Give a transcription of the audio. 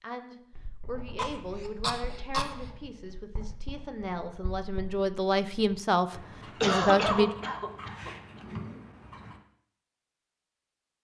And were he able, he would rather tear him to pieces with his teeth and nails than let him enjoy the life he himself is about to be